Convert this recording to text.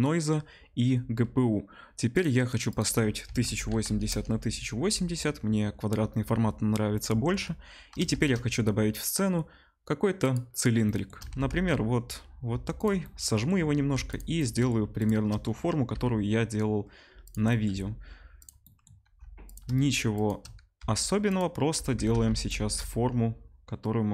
нойза и GPU. Теперь я хочу поставить 1080 на 1080, мне квадратный формат нравится больше. И теперь я хочу добавить в сцену какой-то цилиндрик. Например, вот такой. Сожму его немножко и сделаю примерно ту форму, которую я делал на видео. Ничего особенного, просто делаем сейчас форму, которую мы